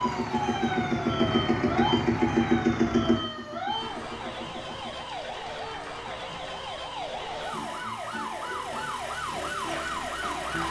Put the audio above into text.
(no speech)